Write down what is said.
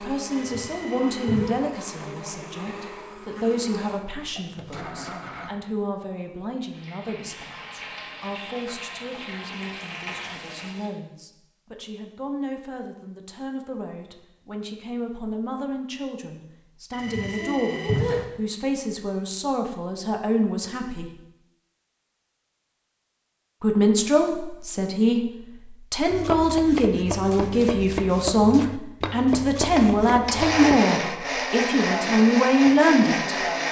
Persons are so wanting in delicacy on this subject that those who have a passion for books, and who are very obliging in other respects, are forced to refuse Miss Bible's troublesome loans. But she had gone no further than the turn of the road when she came upon a mother and children standing in the doorway, whose faces were as sorrowful as her own was happy. "Good minstrel," said he, 10 golden guineas I will give you for your song, and to the 10 will add 10 more, if you will tell me where you learned it."